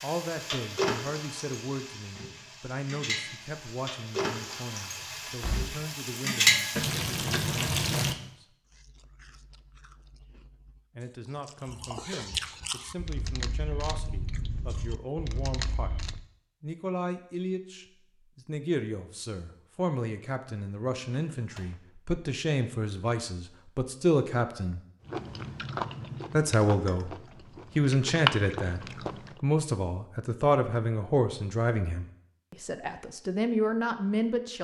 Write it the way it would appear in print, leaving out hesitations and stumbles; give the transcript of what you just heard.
All that day, he hardly said a word to me, but I noticed he kept watching me from the corner, so he returned to the window and it does not come from him, but simply from the generosity of your own warm heart. Nikolai Ilyich Znegiryov, sir, formerly a captain in the Russian infantry, put to shame for his vices, but still a captain. That's how we'll go. He was enchanted at that. Most of all, at the thought of having a horse and driving him. He said, Athos, to them you are not men but children.